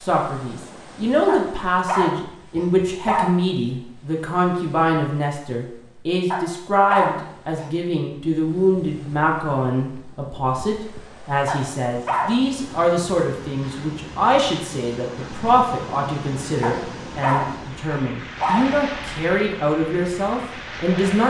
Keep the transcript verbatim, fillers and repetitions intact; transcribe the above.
Socrates, you know the passage in which Hecamede, the concubine of Nestor, is described as giving to the wounded Machaon a posset, as he says, these are the sort of things which I should say that the prophet ought to consider and determine. Do you not carry it out of yourself, and does not